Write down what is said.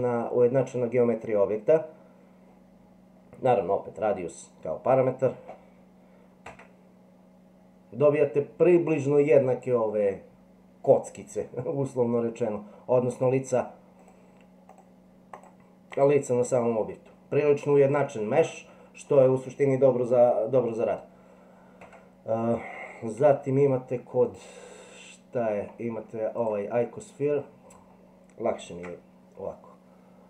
na ujednačena geometrija objekta. Naravno, opet radijus kao parametar. Dobijate približno jednake ove kockice, uslovno rečeno, odnosno lica na samom objektu. Prilično ujednačen mesh, što je u suštini dobro za rad. Zatim imate kod, imate ovaj icosphere, lakše mi je ovako.